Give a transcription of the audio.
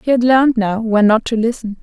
He had learned now when not to listen.